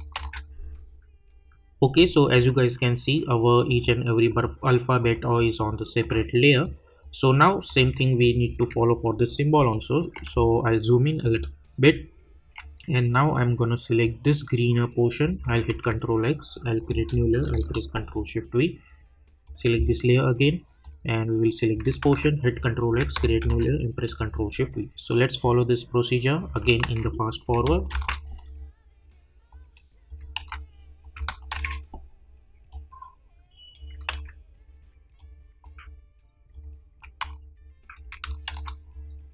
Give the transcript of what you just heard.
Okay, so as you guys can see, our each and every alphabet is on the separate layer. So now same thing we need to follow for this symbol also. So I'll zoom in a little bit, and now I'm gonna select this greener portion. I'll hit Ctrl X, I'll create new layer, I'll press Ctrl Shift V, select this layer again, and we will select this portion, hit Ctrl X, create new layer, and press Ctrl Shift V. So let's follow this procedure again in the fast forward.